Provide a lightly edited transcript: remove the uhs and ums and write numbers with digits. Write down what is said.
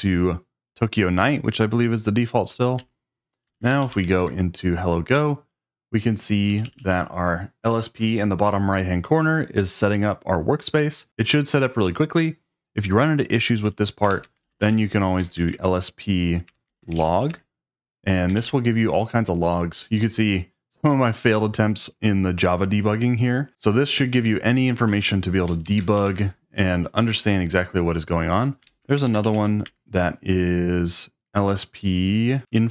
to Tokyo Night, which I believe is the default still. Now, if we go into Hello Go, we can see that our LSP in the bottom right-hand corner is setting up our workspace. It should set up really quickly. If you run into issues with this part, then you can always do LSP log, and this will give you all kinds of logs. You can see some of my failed attempts in the Java debugging here. So this should give you any information to be able to debug and understand exactly what is going on. There's another one that is LSP info.